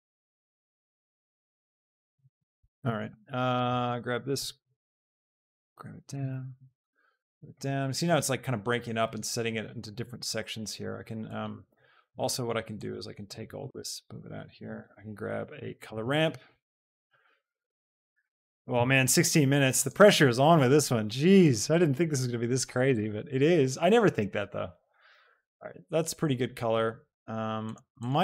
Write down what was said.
All right. Grab this. Grab it down. Put it down. See now it's like kind of breaking up and setting it into different sections here. I can also what I can do is I can take all this, move it out here. I can grab a color ramp. Well, man, 16 minutes. The pressure is on with this one. Jeez, I didn't think this was going to be this crazy, but it is. I never think that though. All right, that's pretty good color. Might